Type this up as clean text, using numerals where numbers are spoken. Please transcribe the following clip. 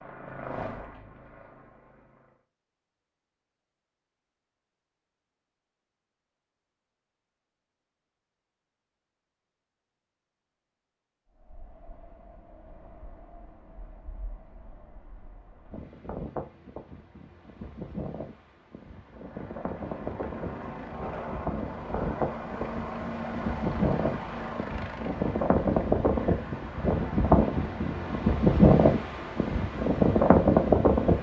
(no speech)